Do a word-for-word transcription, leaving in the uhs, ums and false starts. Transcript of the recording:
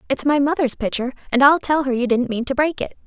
It's my mother's pitcher, and I'll tell her you didn't mean to break it.